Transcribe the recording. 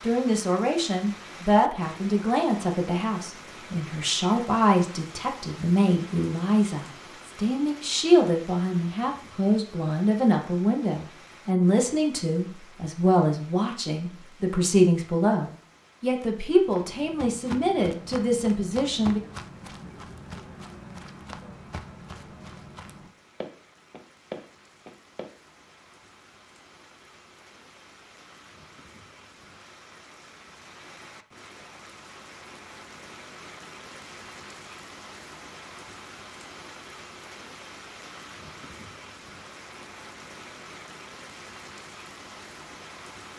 During this oration, Beth happened to glance up at the house, and her sharp eyes detected the maid Eliza, standing shielded behind the half-closed blind of an upper window, and listening to, as well as watching, the proceedings below. Yet the people tamely submitted to this imposition.